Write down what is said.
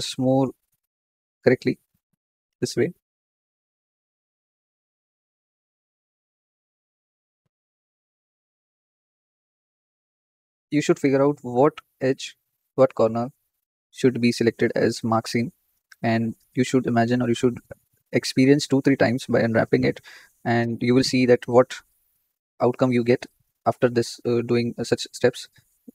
more correctly this way. You should figure out what edge, what corner should be selected as mark scene, and you should imagine, or you should experience 2-3 times by unwrapping it, and you will see that what outcome you get after this doing such steps.